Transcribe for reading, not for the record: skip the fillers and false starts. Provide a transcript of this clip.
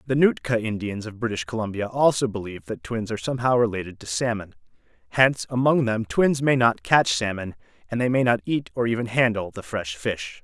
The Nootka Indians of British Columbia also believe that twins are somehow related to salmon. Hence, among them, twins may not catch salmon, and they may not eat or even handle the fresh fish.